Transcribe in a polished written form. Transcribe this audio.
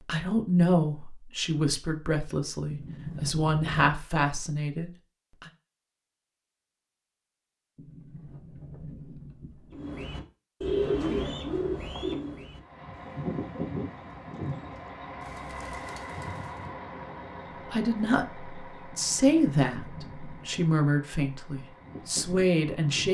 I don't know, she whispered breathlessly, as one half fascinated. I did not say that, she murmured faintly, swayed and shaken.